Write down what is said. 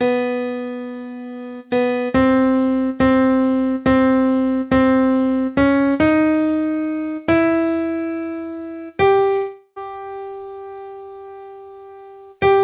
(no speech)